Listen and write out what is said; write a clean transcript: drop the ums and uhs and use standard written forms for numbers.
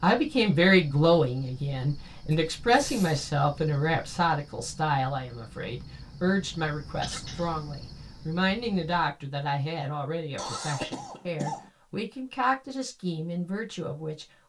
I became very glowing again, and expressing myself in a rhapsodical style, I am afraid, urged my request strongly, reminding the doctor that I had already a profession. Here, we concocted a scheme in virtue of which